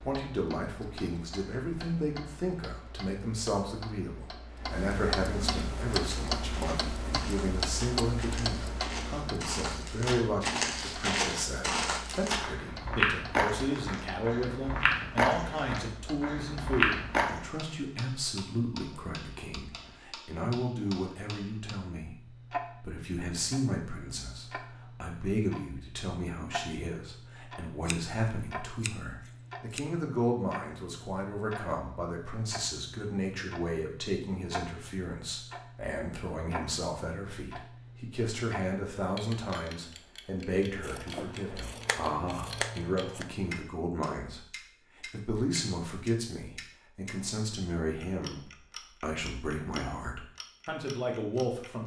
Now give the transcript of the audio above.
20 delightful kings did everything they could think of to make themselves agreeable, and after having spent ever so much money in giving a single entertainment, thought themselves very lucky. The princess said, "That's pretty." They took horses and cattle with them, and all kinds of tools and food. "I trust you absolutely," cried the king, "and I will do whatever you tell me. But if you have seen my princess, I beg of you to tell me how she is, and what is happening to her." The king of the gold mines was quite overcome by the princess's good-natured way of taking his interference, and throwing himself at her feet, he kissed her hand 1,000 times and begged her to forgive him. "Ah," interrupted the king of the gold mines, "if Bellissimo forgets me and consents to marry him, I shall break my heart." Hunted like a wolf from